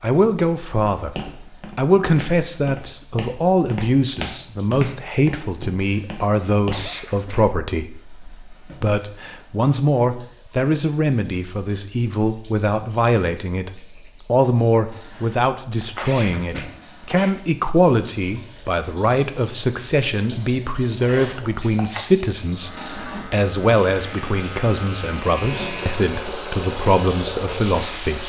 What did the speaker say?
I will go farther. I will confess that of all abuses, the most hateful to me are those of property. But once more, there is a remedy for this evil without violating it, all the more without destroying it. Can equality, by the right of succession, be preserved between citizens as well as between cousins and brothers, fit to the problems of philosophy?